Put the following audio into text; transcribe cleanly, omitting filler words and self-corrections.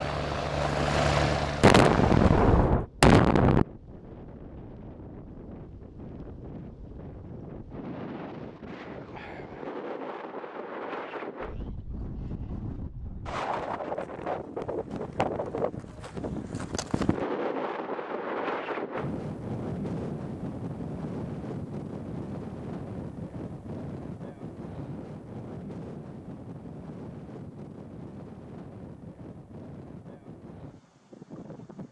(no speech)